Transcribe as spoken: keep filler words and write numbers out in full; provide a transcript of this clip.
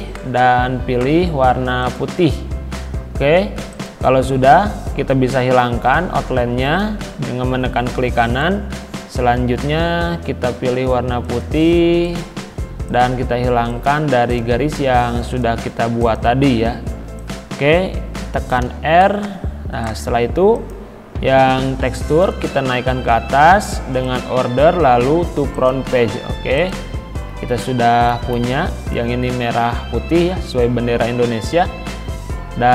dan pilih warna putih. Oke, kalau sudah, kita bisa hilangkan outline-nya dengan menekan klik kanan. Selanjutnya kita pilih warna putih dan kita hilangkan dari garis yang sudah kita buat tadi ya. Oke, tekan R. Nah, setelah itu yang tekstur kita naikkan ke atas dengan order lalu to front page. Oke, kita sudah punya yang ini merah putih ya, sesuai bendera Indonesia.